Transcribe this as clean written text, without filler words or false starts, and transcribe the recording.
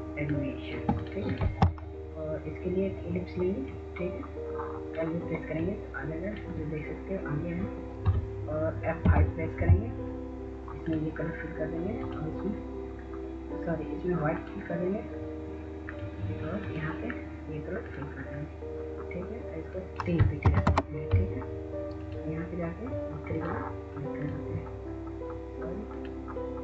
Animation, ठीक है। और इसके लिए एक एलिप्स लेंगे, ठीक है। L प्रेस करेंगे तो आ जाएगा, जो देख सकते हो आ गया है। और F5 प्रेस करेंगे, इसमें ये कलर फिल कर देंगे और इसमें वाइट फिल कर देंगे और यहाँ पे ये कलर फिल कर देंगे, ठीक है। इसको 3 पे रख देते हैं, ठीक है। यहाँ पे जाके 3 कलर फिल कर देते हैं।